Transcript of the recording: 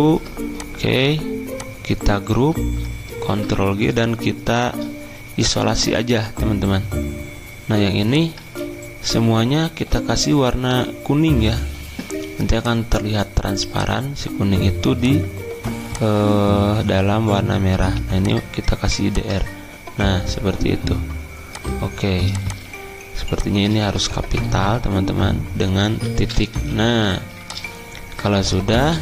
Oke, kita grup, Ctrl G, dan kita isolasi aja teman-teman. Nah yang ini semuanya kita kasih warna kuning ya, nanti akan terlihat transparan si kuning itu di dalam warna merah. Nah ini kita kasih DR. Nah seperti itu. Oke, sepertinya ini harus kapital teman-teman dengan titik. Nah kalau sudah,